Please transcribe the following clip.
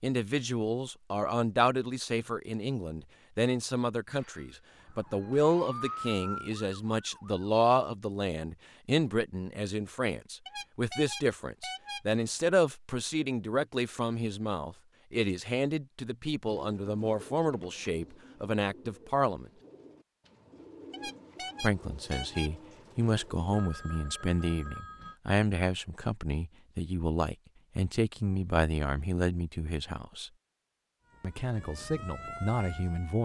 Individuals are undoubtedly safer in England than in some other countries, but the will of the king is as much the law of the land in Britain as in France, with this difference, that instead of proceeding directly from his mouth, it is handed to the people under the more formidable shape of an Act of Parliament. Franklin, says he, you must go home with me and spend the evening. I am to have some company that you will like. And taking me by the arm, he led me to his house. Mechanical signal, not a human voice.